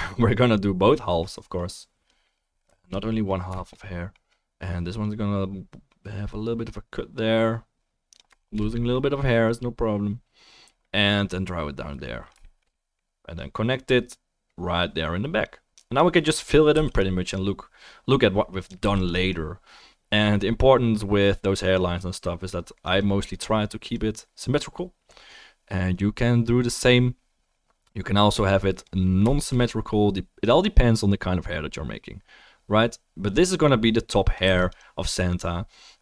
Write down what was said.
we're gonna do both halves, of course, not only one half of hair. And this one's gonna have a little bit of a cut there, losing a little bit of hair is no problem, and then draw it down there, and then connect it right there in the back. And now we can just fill it in pretty much and look at what we've done later. And the importance with those hairlines and stuff is that I mostly try to keep it symmetrical, and you can do the same. You can also have it non-symmetrical. It all depends on the kind of hair that you're making, right? But this is gonna be the top hair of Santa,